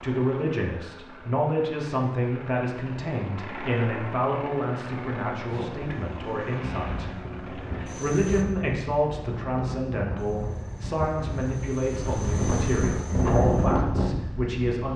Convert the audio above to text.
To the religionist, knowledge is something that is contained in an infallible and supernatural statement or insight. Religion exalts the transcendental, science manipulates only the material, all facts which he is